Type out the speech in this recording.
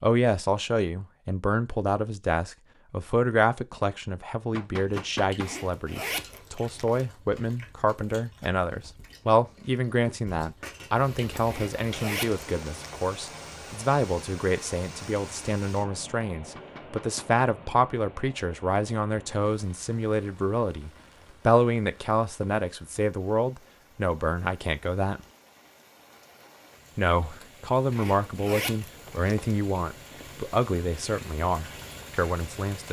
Oh yes, I'll show you. And Byrne pulled out of his desk a photographic collection of heavily bearded, shaggy celebrities. Tolstoy, Whitman, Carpenter, and others. Well, even granting that, I don't think health has anything to do with goodness, of course. It's valuable to a great saint to be able to stand enormous strains, but this fad of popular preachers rising on their toes in simulated virility, bellowing that calisthenics would save the world? No, Byrne, I can't go that. No, call them remarkable looking, or anything you want, but ugly they certainly are. Kerwin and Lanston.